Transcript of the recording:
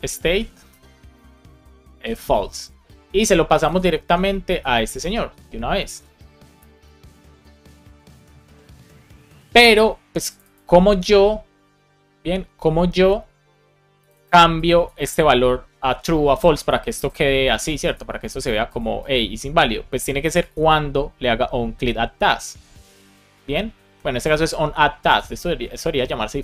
state false. Y se lo pasamos directamente a este señor de una vez. Pero, pues, como yo cambio este valor a true o a false para que esto quede así, ¿cierto? Para que esto se vea como, hey, es inválido. Pues tiene que ser cuando le haga onClick add task. Bien. Bueno, en este caso es on add task. Esto debería llamarse